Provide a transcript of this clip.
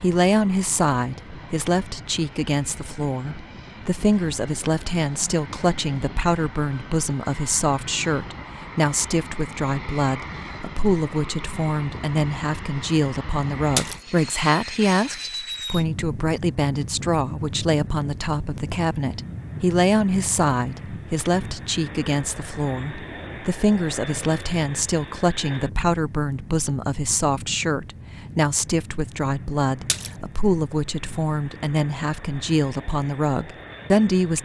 He lay on his side, his left cheek against the floor, the fingers of his left hand still clutching the powder-burned bosom of his soft shirt, now stiffed with dried blood, a pool of which had formed and then half-congealed upon the rug. "Greg's hat?" he asked, pointing to a brightly banded straw which lay upon the top of the cabinet. He lay on his side, his left cheek against the floor, the fingers of his left hand still clutching the powder-burned bosom of his soft shirt, now stiffed with dried blood, a pool of which had formed and then half-congealed upon the rug. Dundee was